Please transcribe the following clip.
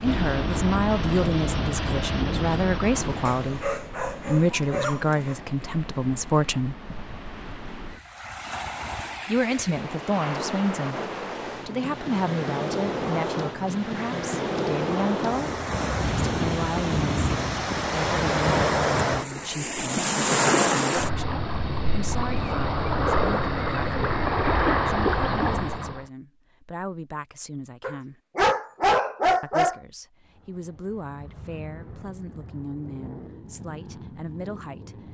In her, his mild yieldingness of disposition was rather a graceful quality. In Richard it was regarded as a contemptible misfortune. You were intimate with the Thorns of Swainson. Did they happen to have any relative, a nephew or cousin, perhaps, to date the young fellow? asked he while in his effort of monopolizing the chief point of Richard's whole conversation. I'm sorry to find that I must leave you for half an hour. Some important business has arisen, but I will be back as soon as I can. Black whiskers. He was a blue-eyed, fair, pleasant-looking young man, slight and of middle height,